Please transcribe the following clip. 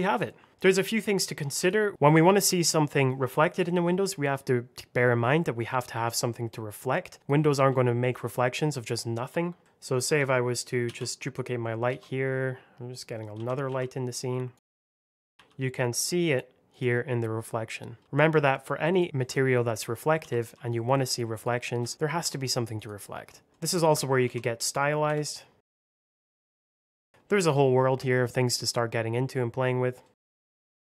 you have it. There's a few things to consider. When we want to see something reflected in the windows, we have to bear in mind that we have to have something to reflect. Windows aren't going to make reflections of just nothing. So say if I was to just duplicate my light here, I'm just getting another light in the scene. You can see it here in the reflection. Remember that for any material that's reflective and you want to see reflections, there has to be something to reflect. This is also where you could get stylized. There's a whole world here of things to start getting into and playing with.